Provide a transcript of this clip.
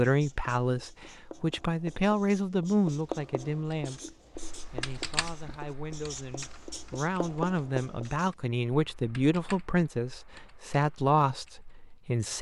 glittering palace, which by the pale rays of the moon looked like a dim lamp. And he saw the high windows, and round one of them a balcony in which the beautiful princess sat lost in